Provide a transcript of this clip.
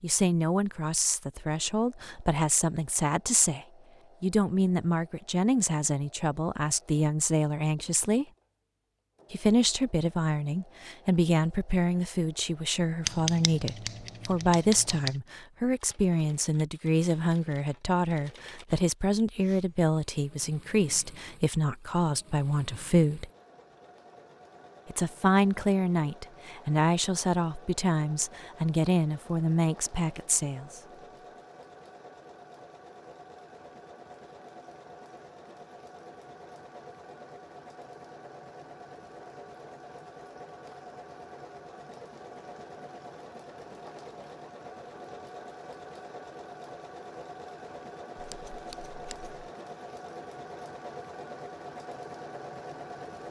You say no one crosses the threshold, but has something sad to say. You don't mean that Margaret Jennings has any trouble?" asked the young sailor anxiously. He finished her bit of ironing and began preparing the food she was sure her father needed, for by this time her experience in the degrees of hunger had taught her that his present irritability was increased, if not caused, by want of food. "It's a fine clear night, and I shall set off betimes and get in afore the Manx packet sails."